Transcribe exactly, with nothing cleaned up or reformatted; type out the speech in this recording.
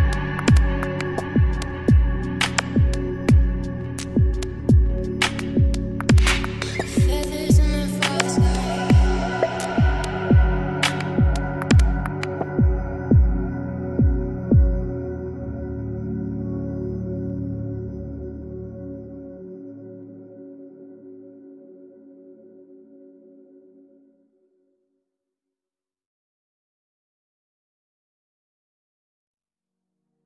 (no speech)